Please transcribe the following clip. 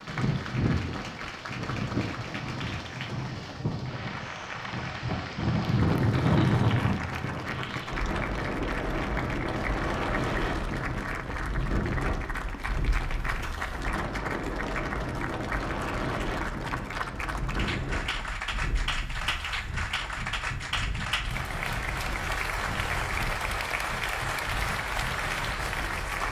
(no speech)